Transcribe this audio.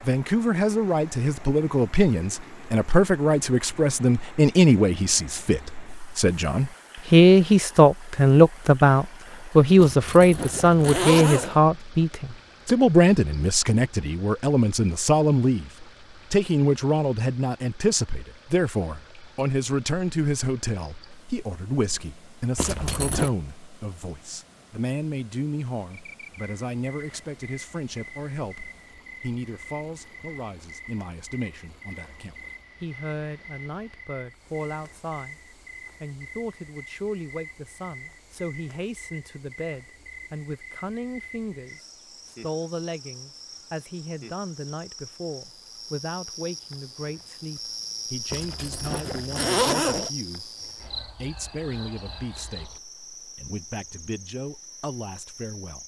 Vancouver has a right to his political opinions and a perfect right to express them in any way he sees fit, said John. Here he stopped and looked about, for he was afraid the sun would hear his heart beating. Sybil Brandon and Miss Schenectady were elements in the solemn leave, taking which Ronald had not anticipated. Therefore, on his return to his hotel, he ordered whiskey in a sepulchral tone of voice. The man may do me harm, but as I never expected his friendship or help, he neither falls nor rises in my estimation on that account. He heard a night bird call outside, and he thought it would surely wake the sun. So he hastened to the bed, and with cunning fingers stole the leggings, as he had done the night before, without waking the great sleeper. He changed his tie for one of Hugh, ate sparingly of a beefsteak, and went back to bid Joe a last farewell.